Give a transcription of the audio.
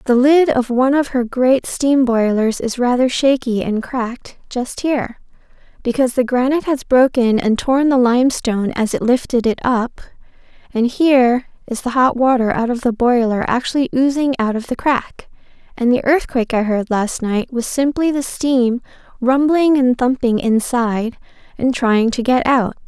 The lid of one of her great steam boilers is rather shaky and cracked just here. Because the granite has broken and torn the limestone as it lifted it up, and here is the hot water out of the boiler actually oozing out of the crack. And the earthquake I heard last night was simply the steam rumbling and thumping inside and trying to get out.